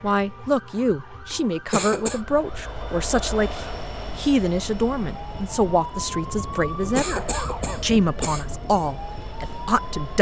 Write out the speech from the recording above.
Why, look, you, she may cover it with a brooch, or such like heathenish adornment, and so walk the streets as brave as ever. Shame upon us all, and ought to die.